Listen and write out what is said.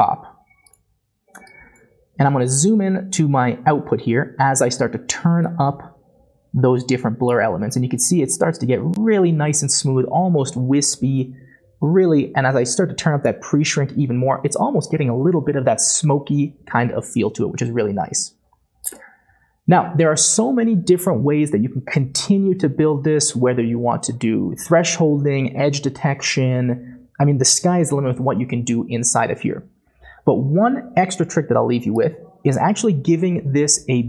top. And I'm going to zoom in to my output here as I start to turn up those different blur elements. And you can see it starts to get really nice and smooth, almost wispy, really. And as I start to turn up that pre-shrink even more, it's almost getting a little bit of that smoky kind of feel to it, which is really nice. Now, there are so many different ways that you can continue to build this, whether you want to do thresholding, edge detection. I mean, the sky is the limit with what you can do inside of here. But one extra trick that I'll leave you with is actually giving this a